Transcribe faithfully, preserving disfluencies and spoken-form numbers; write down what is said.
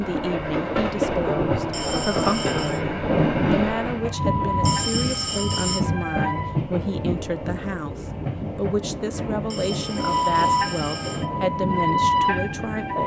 the evening he disclosed her functionary, the matter which had been a serious weight on his mind when he entered the house, but which this revelation of vast wealth had diminished to a trifle.